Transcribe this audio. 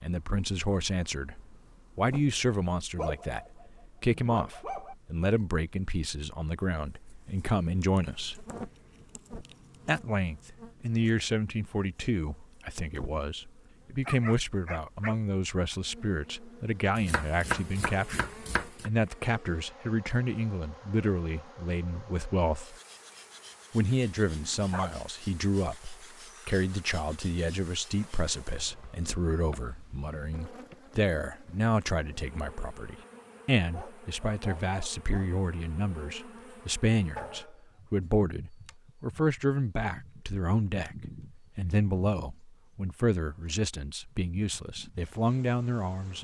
And the prince's horse answered, "Why do you serve a monster like that? Kick him off, and let him break in pieces on the ground, and come and join us." At length, in the year 1742, I think it was, it became whispered about among those restless spirits that a galleon had actually been captured, and that the captors had returned to England literally laden with wealth. When he had driven some miles, he drew up, carried the child to the edge of a steep precipice, and threw it over, muttering, "There, now try to take my property." And, despite their vast superiority in numbers, the Spaniards, who had boarded, were first driven back to their own deck, and then below, when further resistance being useless, they flung down their arms